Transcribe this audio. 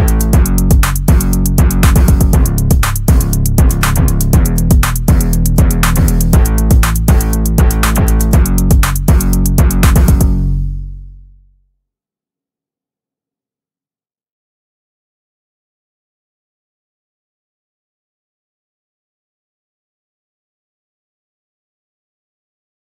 (no speech)